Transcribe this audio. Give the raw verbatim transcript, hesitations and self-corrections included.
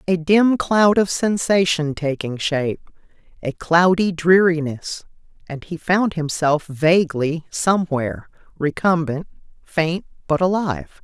A dim cloud of sensation taking shape, a cloudy dreariness, and he found himself vaguely somewhere, recumbent, faint but alive.